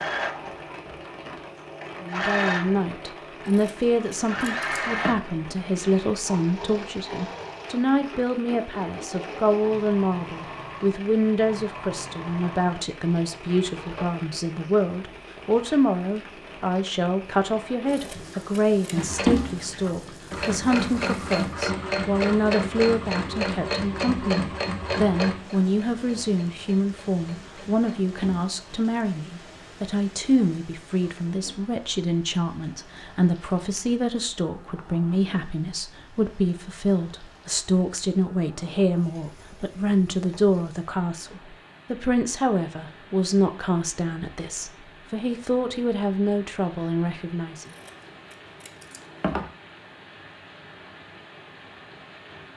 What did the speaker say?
One day and night, and the fear that something would happen to his little son tortured him. Tonight build me a palace of gold and marble, with windows of crystal, and about it the most beautiful gardens in the world, or tomorrow I shall cut off your head. A grave and stately stork was hunting for frogs, while another flew about and kept him company. Then, when you have resumed human form, one of you can ask to marry me, that I too may be freed from this wretched enchantment, and the prophecy that a stork would bring me happiness would be fulfilled. The storks did not wait to hear more, but ran to the door of the castle. The prince, however, was not cast down at this, for he thought he would have no trouble in recognizing